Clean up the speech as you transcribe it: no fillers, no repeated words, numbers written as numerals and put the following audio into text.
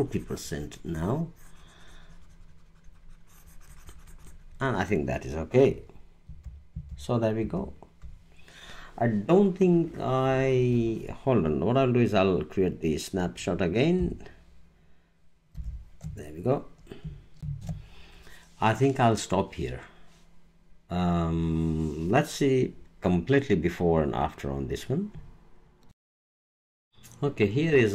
40% now, and I think that is okay. So there we go. I don't think hold on, what I'll do is I'll create the snapshot again. There we go. I think I'll stop here. Let's see completely before and after on this one. Okay, here is